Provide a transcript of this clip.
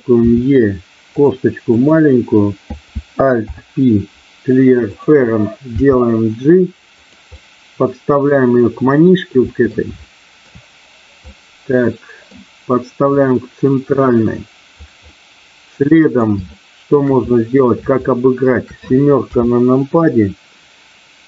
Е, косточку маленькую, Alt-P, Clear Parent, делаем G, подставляем ее к манишке вот к этой. Так, подставляем к центральной. Следом, что можно сделать, как обыграть, 7 на нампаде.